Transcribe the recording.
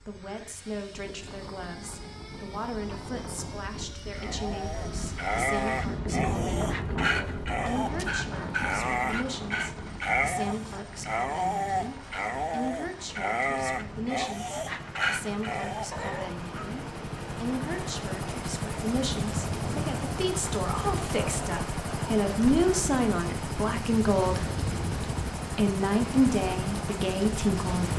The wet snow drenched their gloves. The water underfoot splashed their itching ankles. The Sandy Clark was calling and Birchmark was recognitions. The Sandy Clark was calling and Birchmark was recognitions. The Sandy Clark was calling and Birchmark was recognitions. They got the feed store all fixed up and a new sign on it, black and gold. And night and day the gay tinkled.